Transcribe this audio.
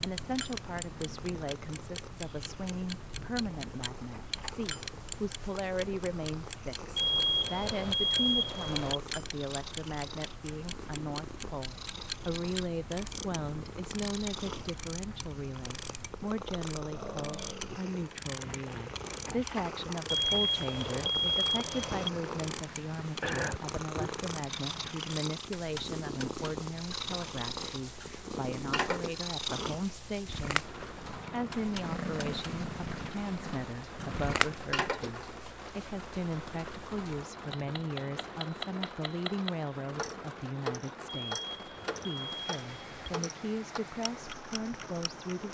An essential part of this relay consists of a swinging, permanent magnet, C, whose polarity remains fixed. That end between the terminals of the electromagnet being a north pole. A relay thus wound is known as a differential relay, more generally called a neutral relay. This action of the pole changer is effected by movements of the armature of an electromagnet through the manipulation of an ordinary telegraph key by an operator at the home station, as in the operation of the transmitter above referred to. It has been in practical use for many years on some of the leading railroads of the United States. Key pull. When the key is depressed, current flows through the